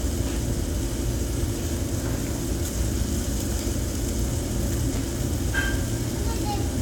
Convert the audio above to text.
(no speech)